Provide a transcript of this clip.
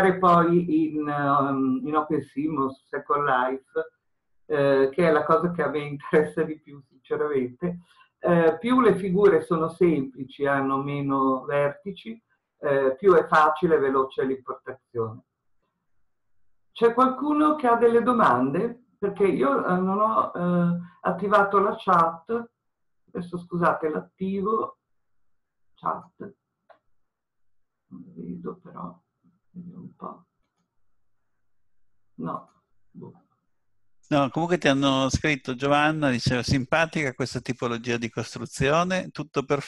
poi in OpenSIM, Second Life, che è la cosa che a me interessa di più sinceramente. Più le figure sono semplici, hanno meno vertici, più è facile e veloce l'importazione. C'è qualcuno che ha delle domande? Perché io non ho attivato la chat. Adesso scusate, l'attivo. Chat. Non vedo però. Vediamo un po'. No. Boh. No, comunque ti hanno scritto, Giovanna, diceva simpatica questa tipologia di costruzione, tutto perfetto.